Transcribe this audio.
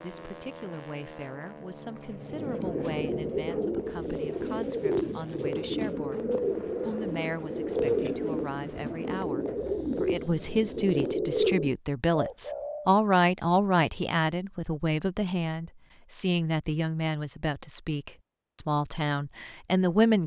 This particular wayfarer was some considerable way in advance of a company of conscripts on the way to Cherbourg, whom the mayor was expecting to arrive every hour, for it was his duty to distribute their billets. All right, he added, with a wave of the hand, seeing that the young man was about to speak. Small town, and the women